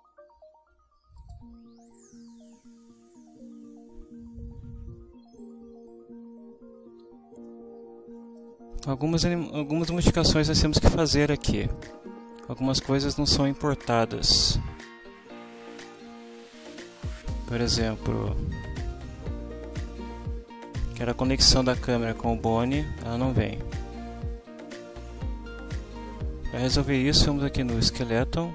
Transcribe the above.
Algumas modificações nós temos que fazer aqui. Algumas coisas não são importadas. Por exemplo, quero a conexão da câmera com o Bonnie, ela não vem. Para resolver isso, vamos aqui no Skeleton.